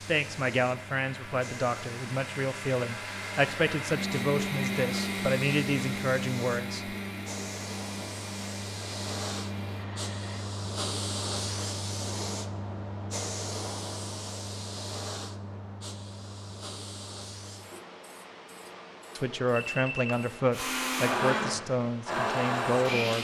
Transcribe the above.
"Thanks, my gallant friends," replied the doctor, with much real feeling. "I expected such devotion as this, but I needed these encouraging words." "Which are trampling underfoot, like worthless stones, contain gold ore